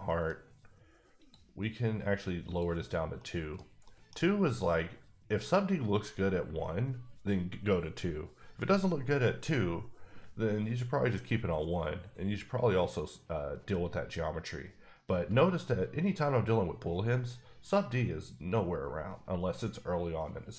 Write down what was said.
heart. We can actually lower this down to 2. 2 is like, if something looks good at 1, then go to 2. If it doesn't look good at 2, then you should probably just keep it on 1. And you should probably also deal with that geometry. But notice that anytime I'm dealing with bullhens, sub D is nowhere around unless it's early on in the